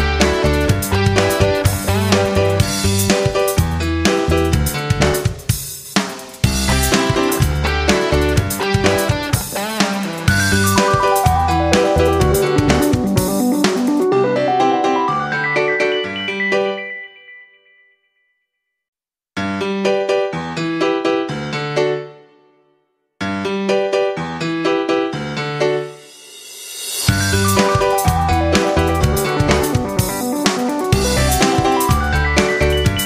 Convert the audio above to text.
(no speech)